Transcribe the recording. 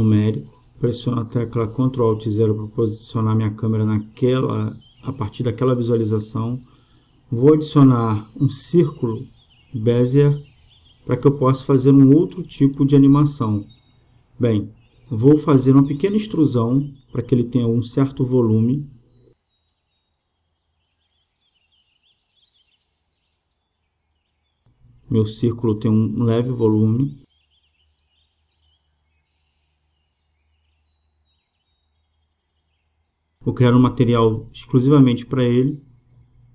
numérico, pressiono a tecla Ctrl Alt 0 para posicionar minha câmera a partir daquela visualização. Vou adicionar um círculo Bezier para que eu possa fazer um outro tipo de animação. Bem, vou fazer uma pequena extrusão para que ele tenha um certo volume. Meu círculo tem um leve volume. Vou criar um material exclusivamente para ele.